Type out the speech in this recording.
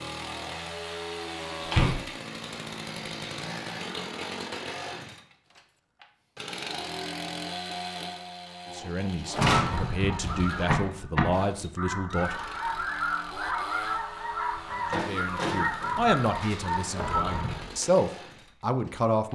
Her enemies prepared to do battle for the lives of Little Dot. I am not here to listen to argument myself. I would cut off